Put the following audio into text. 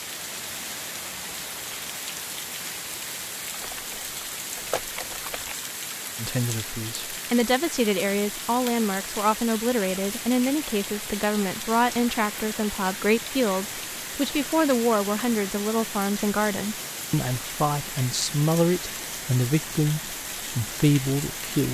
Intended of these. In the devastated areas, all landmarks were often obliterated, and in many cases the government brought in tractors and plowed great fields, which before the war were hundreds of little farms and gardens. And fight and smother it, and the victim, enfeebled or killed,